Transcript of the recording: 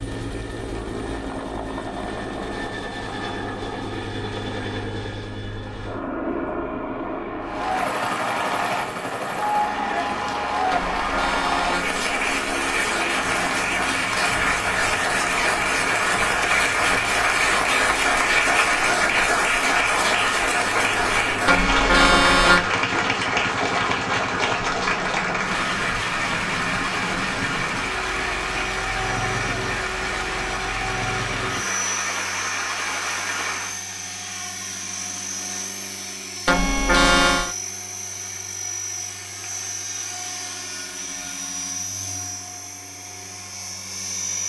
(no speech)